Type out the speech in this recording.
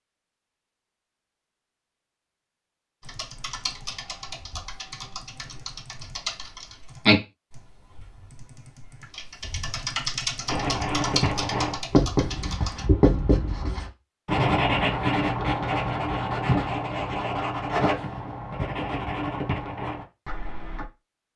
(no speech)